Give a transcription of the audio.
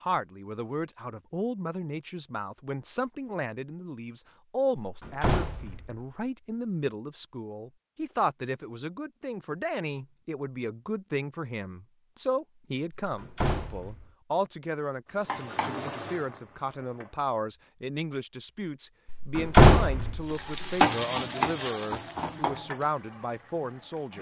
Hardly were the words out of Old Mother Nature's mouth when something landed in the leaves almost at her feet and right in the middle of school. He thought that if it was a good thing for Danny, it would be a good thing for him. So he had come. People, altogether unaccustomed to the interference of continental powers in English disputes, be inclined to look with favor on a deliverer who was surrounded by foreign soldiers.